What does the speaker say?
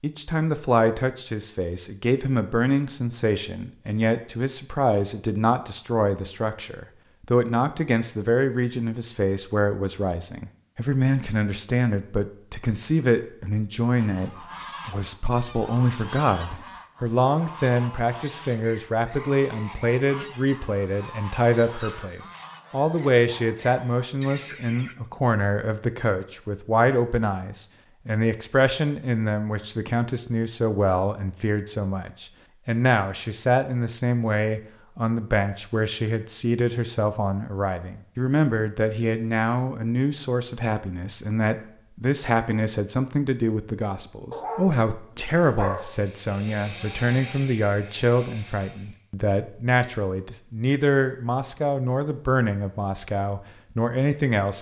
Each time the fly touched his face, it gave him a burning sensation, and yet, to his surprise, it did not destroy the structure, though it knocked against the very region of his face where it was rising. Every man can understand it, but to conceive it and enjoin it was possible only for God. Her long, thin, practiced fingers rapidly unplaited, replaited, and tied up her plate. All the way she had sat motionless in a corner of the coach with wide open eyes, and the expression in them which the Countess knew so well and feared so much. And now she sat in the same way on the bench where she had seated herself on arriving. He remembered that he had now a new source of happiness, and that this happiness had something to do with the Gospels. "Oh, how terrible," said Sonia, returning from the yard chilled and frightened. That, naturally, neither Moscow nor the burning of Moscow nor anything else